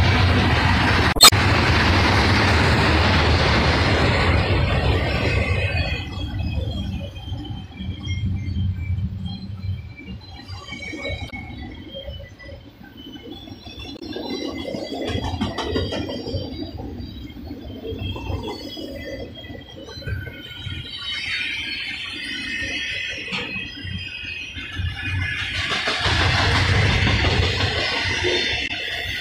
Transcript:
(no speech)